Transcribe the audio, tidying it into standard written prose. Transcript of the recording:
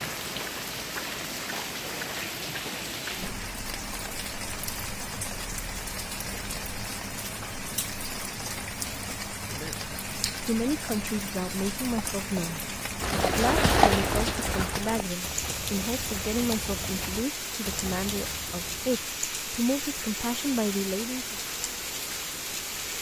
To many countries without making myself known. At last I resolved to come to Baghdad, in hopes of getting myself introduced to the commander of it, to move his compassion by relating